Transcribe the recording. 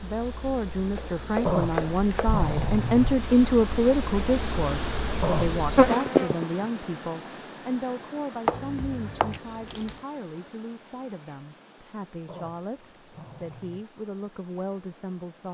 Belcour drew Mr. Franklin on one side and entered into a political discourse. They walked faster than the young people, and Belcour by some means contrived entirely to lose sight of them. "Happy Charlotte," said he, with a look of well dissembled sorrow.